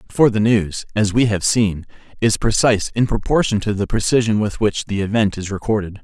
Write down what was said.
For the news, as we have seen, is precise in proportion to the precision with which the event is recorded.